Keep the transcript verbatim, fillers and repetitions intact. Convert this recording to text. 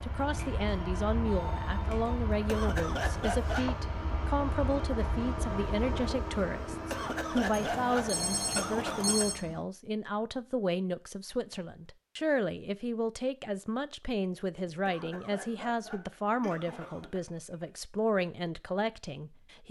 To cross the Andes on muleback along the regular routes is a feat comparable to the feats of the energetic tourists who by thousands traverse the mule trails in out-of-the-way nooks of Switzerland. Surely, if he will take as much pains with his riding as he has with the far more difficult business of exploring and collecting,